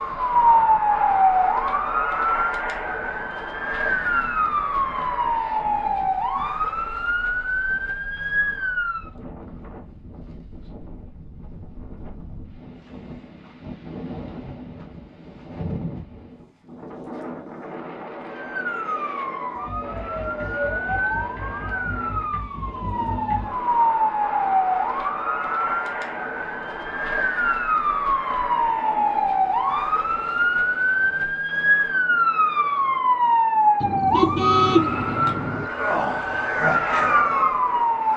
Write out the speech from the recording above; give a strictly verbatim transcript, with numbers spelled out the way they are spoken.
(no speech)